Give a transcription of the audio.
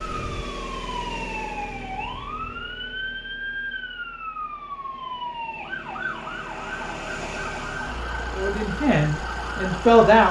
in hand and fell down.